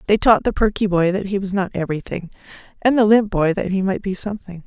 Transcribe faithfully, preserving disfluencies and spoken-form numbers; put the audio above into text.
They taught the perky boy that he was not everything, and the limp boy that he might be something.